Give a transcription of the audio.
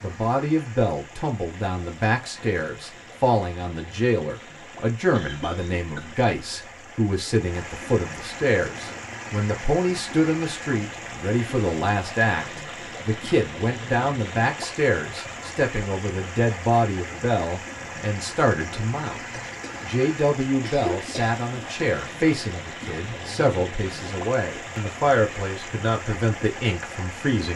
The body of Bell tumbled down the back stairs, falling on the jailer, a German by the name of Geiss, who was sitting at the foot of the stairs. When the pony stood in the street, ready for the last act, the kid went down the back stairs, stepping over the dead body of Bell, and started to mount. J.W. Bell sat on a chair facing the kid several paces away, and the fireplace could not prevent the ink from freezing